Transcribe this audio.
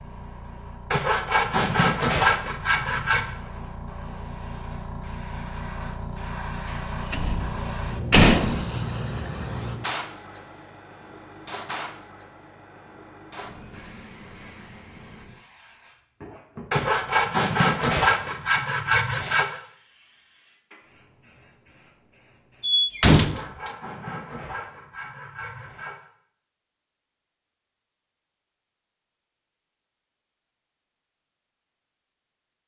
(no speech)